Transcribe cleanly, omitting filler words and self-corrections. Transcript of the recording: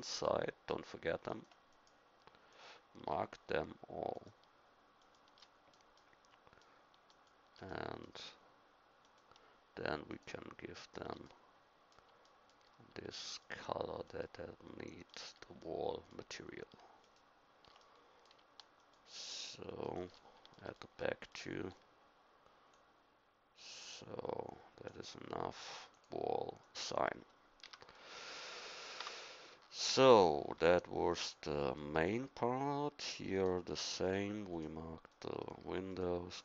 side, don't forget them. Mark them all. And then we can give them this color that needs the wall material. So add the back too. So that is enough. Wall sign. So that was the main part. Here the same. We marked the windows,